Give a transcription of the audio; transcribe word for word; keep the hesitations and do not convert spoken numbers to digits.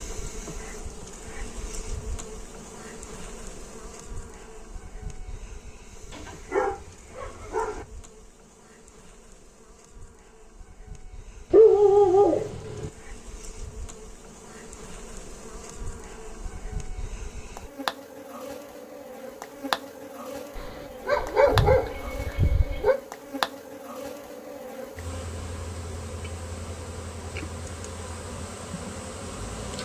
(no speech)